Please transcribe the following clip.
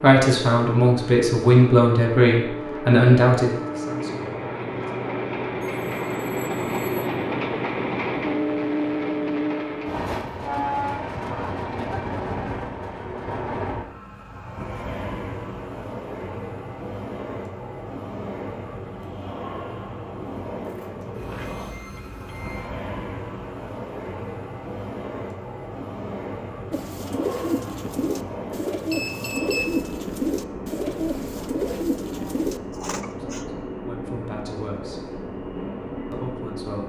Writers found amongst bits of wind-blown debris an undoubted sandstorm. Went from bad to worse, but upwards well.